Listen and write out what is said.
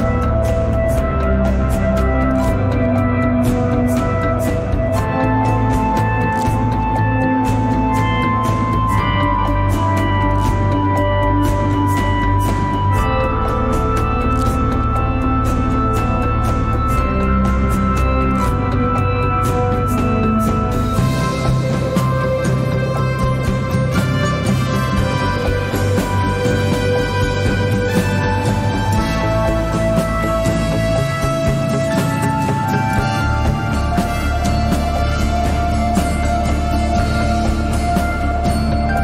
(no speech)